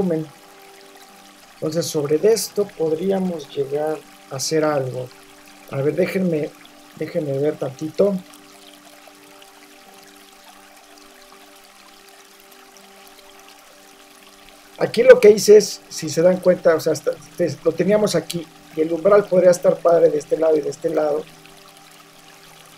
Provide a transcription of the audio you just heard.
Entonces sobre esto podríamos llegar a hacer algo. A ver, déjenme ver tantito. Aquí lo que hice es, si se dan cuenta, o sea, lo teníamos aquí y el umbral podría estar padre de este lado y de este lado.